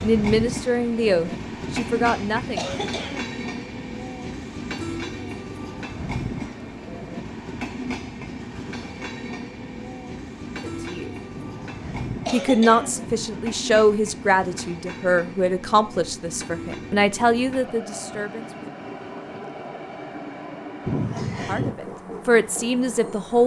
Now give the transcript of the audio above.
In administering the oath, she forgot nothing. He could not sufficiently show his gratitude to her who had accomplished this for him. And I tell you that the disturbance was part of it, for it seemed as if the whole